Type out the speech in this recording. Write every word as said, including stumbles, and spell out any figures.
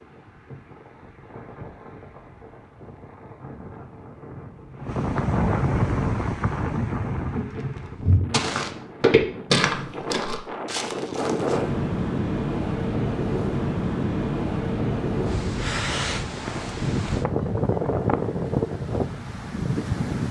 (no speech)